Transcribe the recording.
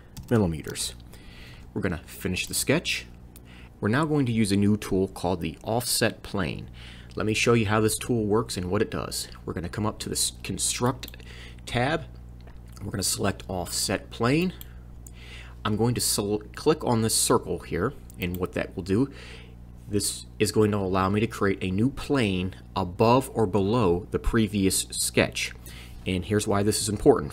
millimeters. We're going to finish the sketch. We're now going to use a new tool called the offset plane. Let me show you how this tool works and what it does. We're going to come up to this construct tab. We're going to select offset plane. I'm going to click on this circle here, and what that will do, this is going to allow me to create a new plane above or below the previous sketch. And here's why this is important.